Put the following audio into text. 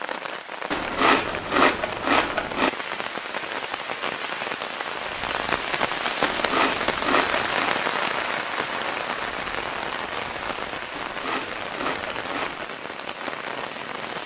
(no speech)